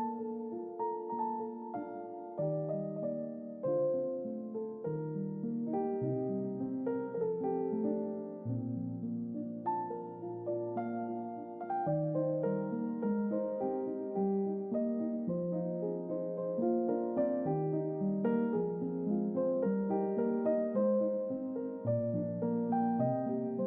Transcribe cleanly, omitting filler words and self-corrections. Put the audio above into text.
(no speech)